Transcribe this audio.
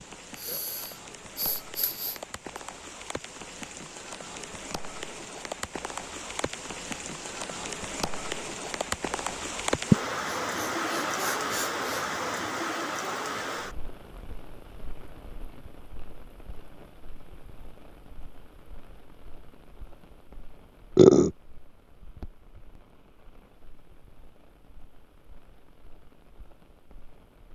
(no speech)